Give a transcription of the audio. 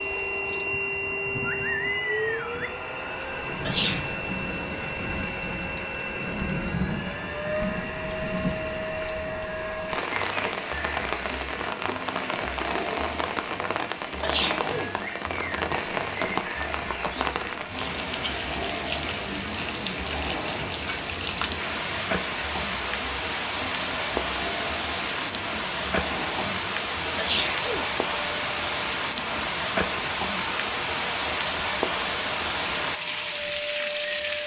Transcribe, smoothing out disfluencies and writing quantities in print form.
(no speech)